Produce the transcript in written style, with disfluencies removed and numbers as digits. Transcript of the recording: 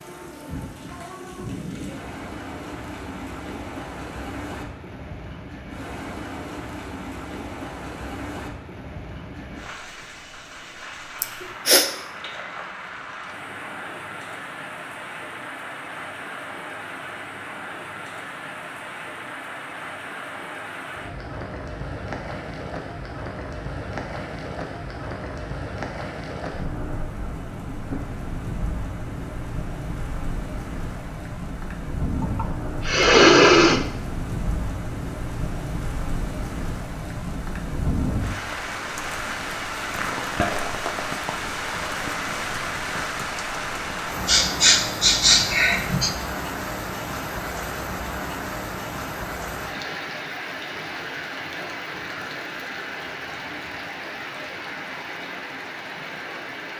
(no speech)